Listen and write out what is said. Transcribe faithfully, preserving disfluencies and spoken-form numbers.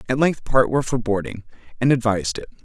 at length part were for boarding, and advised it.